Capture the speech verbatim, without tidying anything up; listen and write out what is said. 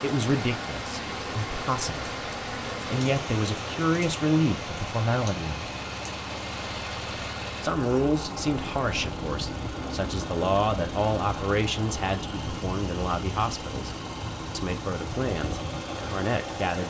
It was ridiculous, impossible, and yet there was a curious relief at the formality of it. Some rules seemed harsh, of course, such as the law that all operations had to be performed in lobby hospitals. This made further plans, and Arnett gathered